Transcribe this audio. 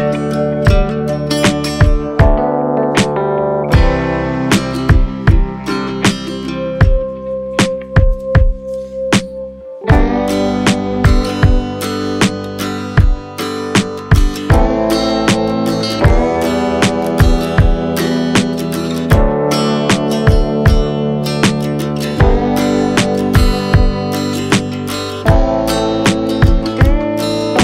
(no speech)